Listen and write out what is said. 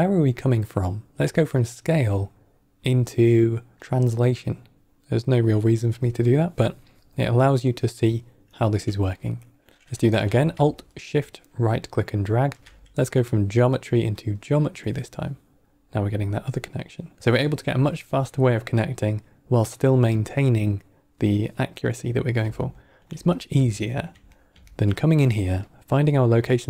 Where are we coming from? Let's go from scale into translation. There's no real reason for me to do that, but it allows you to see how this is working. Let's do that again. Alt, Shift, right click and drag. Let's go from geometry into geometry this time. Now we're getting that other connection. So we're able to get a much faster way of connecting while still maintaining the accuracy that we're going for. It's much easier than coming in here, finding our location